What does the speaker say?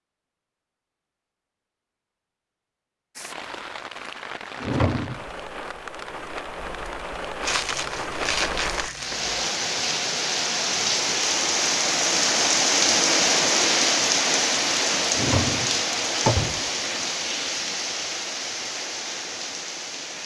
(no speech)